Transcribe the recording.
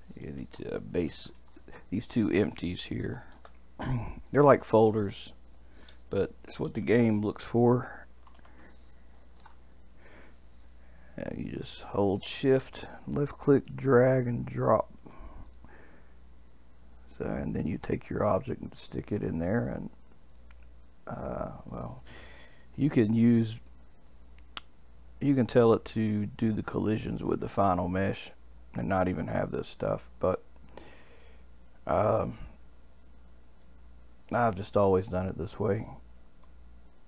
Yeah, these base, these two empties here, they're like folders, but it's what the game looks for. You just hold shift, left click, drag and drop. So, and then you take your object and stick it in there, and well, you can tell it to do the collisions with the final mesh and not even have this stuff, but I've just always done it this way.